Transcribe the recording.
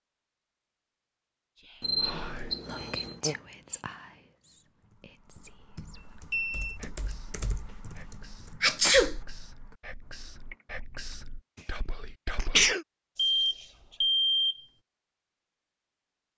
Look into its eyes. It sees X.